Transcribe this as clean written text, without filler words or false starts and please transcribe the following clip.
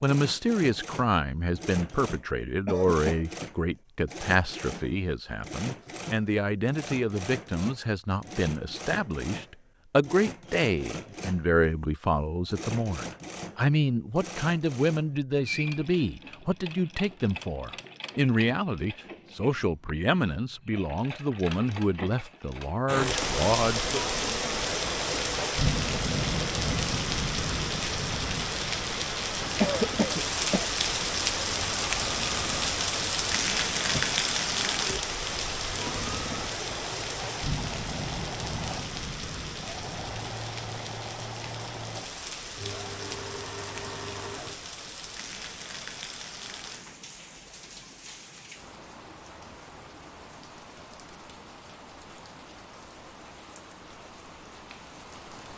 When a mysterious crime has been perpetrated, or a great catastrophe has happened, and the identity of the victims has not been established, a great day invariably follows at the morgue. "I mean, what kind of women did they seem to be? What did you take them for?" In reality, social preeminence belonged to the woman who had left the large, broad